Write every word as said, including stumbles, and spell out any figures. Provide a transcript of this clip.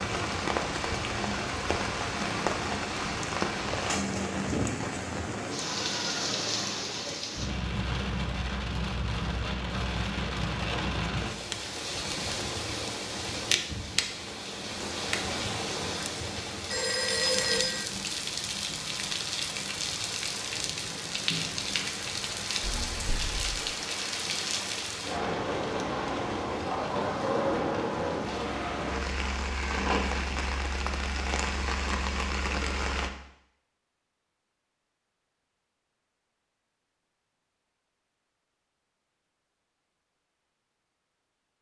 (no speech)